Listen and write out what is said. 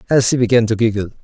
as she began to giggle.